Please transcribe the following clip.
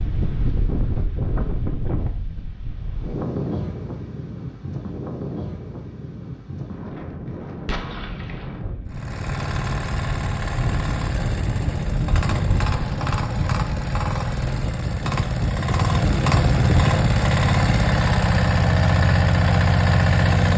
(no speech)